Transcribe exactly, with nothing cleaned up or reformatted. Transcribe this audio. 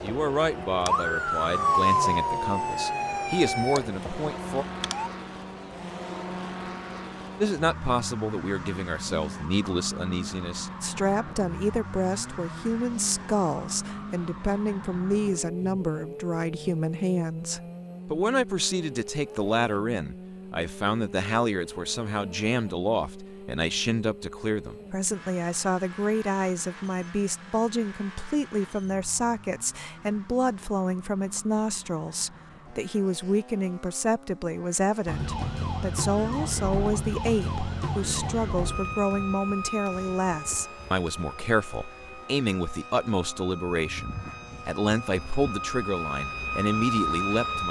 You are right, Bob, I replied, glancing at the compass. He is more than a point for... Is it not possible that we are giving ourselves needless uneasiness? Strapped on either breast were human skulls, and depending from these a number of dried human hands. But when I proceeded to take the ladder in, I found that the halyards were somehow jammed aloft, and I shinned up to clear them. Presently I saw the great eyes of my beast bulging completely from their sockets, and blood flowing from its nostrils. That he was weakening perceptibly was evident, but so also was the ape, whose struggles were growing momentarily less. I was more careful, aiming with the utmost deliberation. At length I pulled the trigger line, and immediately leapt to my